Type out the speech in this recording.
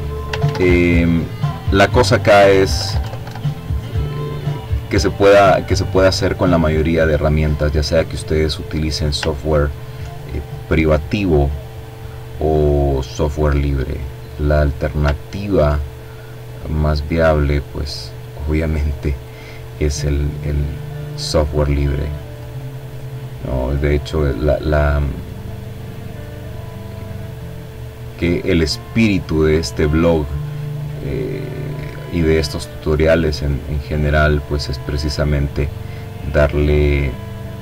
La cosa acá es que se pueda hacer con la mayoría de herramientas, ya sea que ustedes utilicen software privativo o software libre. La alternativa más viable, pues obviamente es el software libre, ¿no? De hecho, que el espíritu de este blog y de estos tutoriales en general, pues es precisamente darle